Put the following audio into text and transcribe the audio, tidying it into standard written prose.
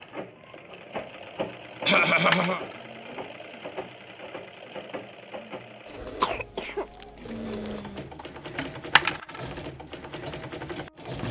(no speech)